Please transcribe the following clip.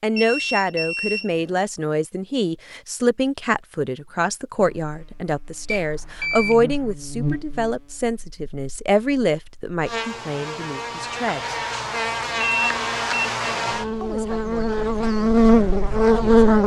and no shadow could have made less noise than he, slipping cat-footed across the courtyard and up the stairs, avoiding with super-developed sensitiveness every lift that might complain beneath his tread.